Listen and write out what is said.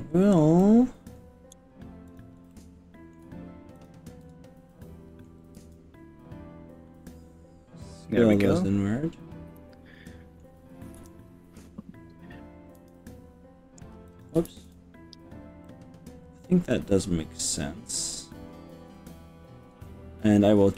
Well, there we go. Inward. Whoops. I think that does make sense. And I will